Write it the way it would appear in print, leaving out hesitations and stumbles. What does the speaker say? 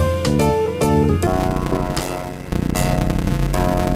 (no speech)